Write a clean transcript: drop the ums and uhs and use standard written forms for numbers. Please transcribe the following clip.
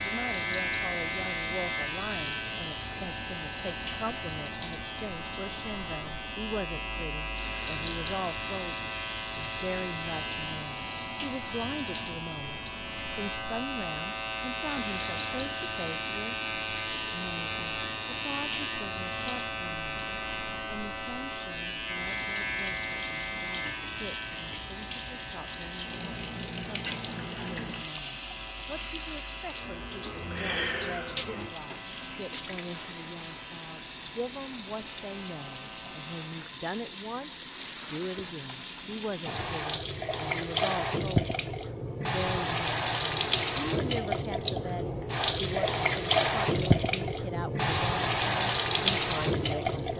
You might as well call a young wolf a lynx and expect him to take the compliment in exchange for a shinbone. He wasn't pretty, but he was all soldiers, and very much man. He was blinded for the moment, then spun round and found himself face to face with—Maisie. The fog was getting softer now, and the sunshine glad to reflect it on the water tipped in whimsical top rainbows, comforting Minnie's mind. "What did you expect from people who wanted dressed just like?" she explained into the yellow fog. "Give 'em what they know, and when you've done it once, do it again." He wasn't pretty, but he was all soldiers, and very much man. Do you remember Cassavetti, who worked for some popular syndicate out with the Daily Sun? I'm sorry to make myself